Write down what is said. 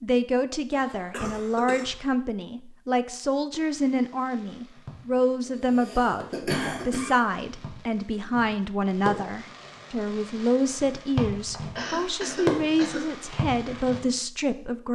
They go together in a large company, like soldiers in an army, rows of them above, beside, and behind one another. With low-set ears, cautiously raises its head above the strip of